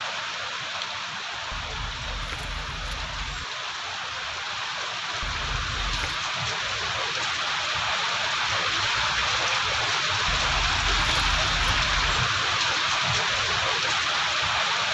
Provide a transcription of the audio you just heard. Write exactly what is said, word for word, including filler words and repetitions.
(no speech)